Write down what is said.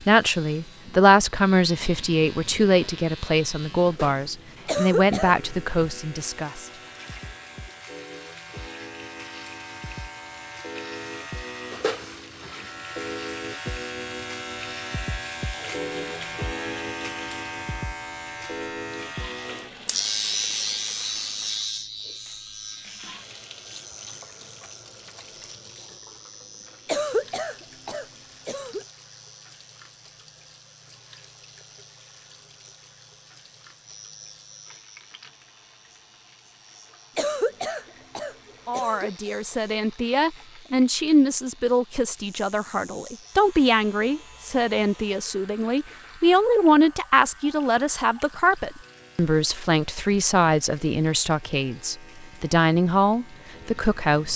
Naturally, the last comers of 58 were too late to get a place on the gold bars, and they went back to the coast in disgust. Dear, said Anthea, and she and Mrs. Biddle kissed each other heartily. Don't be angry, said Anthea soothingly. We only wanted to ask you to let us have the carpet. Members flanked 3 sides of the inner stockades: the dining hall, the cookhouse,